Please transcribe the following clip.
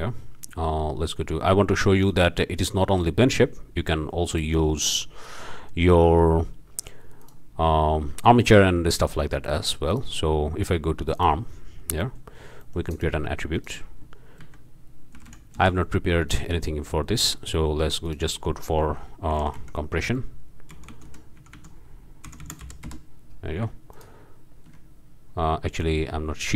let's go to, I want to show you that it is not only BendShape, you can also use your armature and stuff like that as well. So if I go to the arm here, we can create an attribute. I have not prepared anything for this, so let's go just go for compression. There you go. Actually I'm not sure